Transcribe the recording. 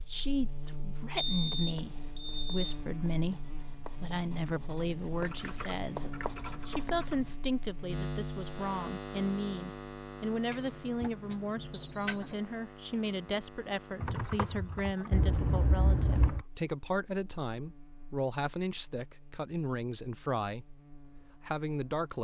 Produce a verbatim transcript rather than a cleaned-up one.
"She threatened me," whispered Minnie, "but I never believe a word she says." She felt instinctively that this was wrong and mean, and whenever the feeling of remorse was strong within her, she made a desperate effort to please her grim and difficult relative. Take a part at a time, roll half an inch thick, cut in rings, and fry, having the dark